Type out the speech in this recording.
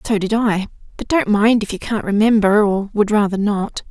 So did I, but don't mind if you can't remember or would rather not.